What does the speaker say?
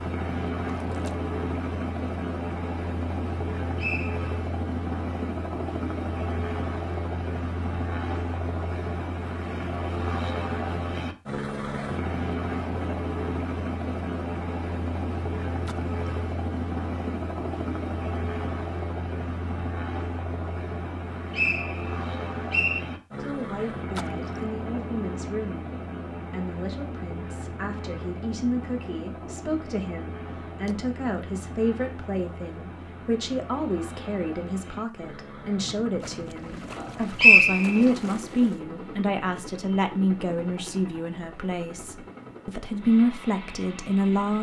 After he'd eaten the cookie, spoke to him, and took out his favorite plaything, which he always carried in his pocket, and showed it to him. Of course I knew it must be you, and I asked her to let me go and receive you in her place. If it had been reflected in a large